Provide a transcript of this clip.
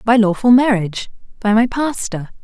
by lawful marriage, by my pastor,